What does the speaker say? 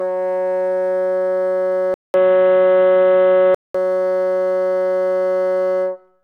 (no speech)